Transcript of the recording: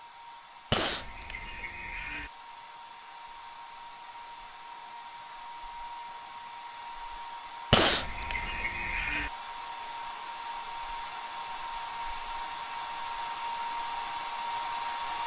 (no speech)